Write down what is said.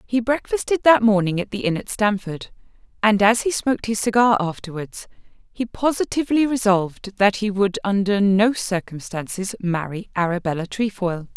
He breakfasted that morning at the inn at Stamford, and as he smoked his cigar afterwards, he positively resolved that he would under no circumstances marry Arabella Trefoil.